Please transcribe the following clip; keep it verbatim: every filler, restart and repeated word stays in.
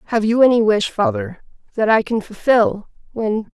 Have you any wish, Father, that I can fulfill when